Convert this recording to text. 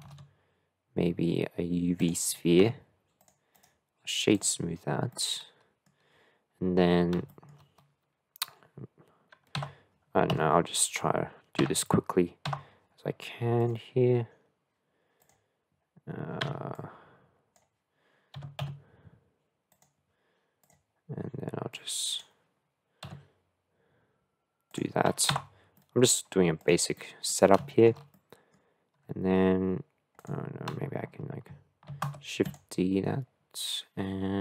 maybe a UV sphere, shade smooth that, and then I don't know, I'll just try to do this quickly as I can here. And then I'll just do that. I'm just doing a basic setup here, and then I don't know, maybe I can like Shift D that and